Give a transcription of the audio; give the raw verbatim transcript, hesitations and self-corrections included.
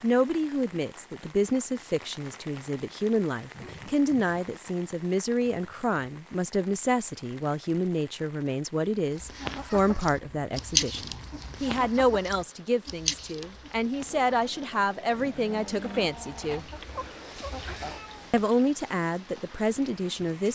Nobody who admits that the business of fiction is to exhibit human life can deny that scenes of misery and crime must of necessity, while human nature remains what it is, form part of that exhibition. He had no one else to give things to, and he said I should have everything I took a fancy to. I have only to add that the present edition of this